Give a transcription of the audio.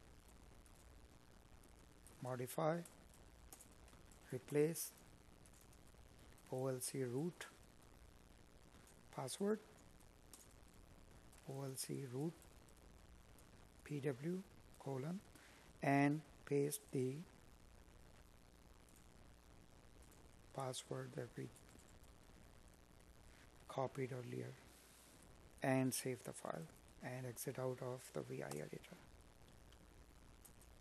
modify, replace OLC root password, OLC root pw : and paste the password that we copied earlier, and save the file and exit out of the VI editor.